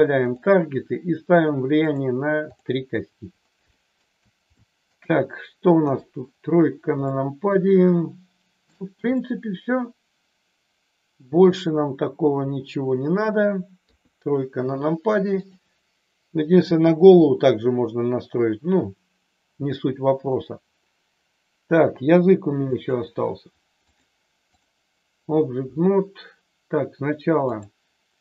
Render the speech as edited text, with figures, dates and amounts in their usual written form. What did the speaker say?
Выставляем таргеты и ставим влияние на 3 кости. Так, что у нас тут? Тройка на лампаде. В принципе, все. Больше нам такого ничего не надо. Тройка на лампаде. Единственное, на голову также можно настроить. Ну, не суть вопроса. Так, язык у меня еще остался. Object Mode. Так, сначала